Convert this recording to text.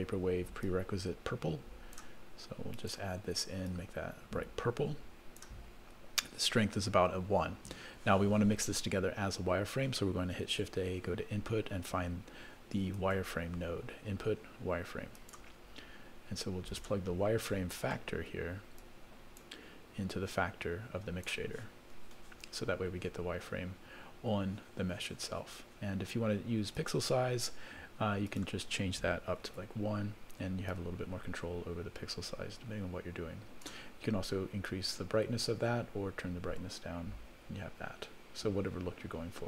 Vaporwave prerequisite purple. So we'll just add this in, make that bright purple. The strength is about a 1. Now we want to mix this together as a wireframe, so we're going to hit Shift A, go to Input, and find the wireframe node. Input, wireframe. And so we'll just plug the wireframe factor here into the factor of the mix shader. So that way we get the wireframe on the mesh itself. And if you want to use pixel size, you can just change that up to like 1, and you have a little bit more control over the pixel size depending on what you're doing. You can also increase the brightness of that or turn the brightness down, and you have that. So whatever look you're going for.